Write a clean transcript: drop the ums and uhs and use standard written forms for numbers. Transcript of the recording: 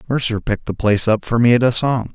Mercer picked the place up for me at a song.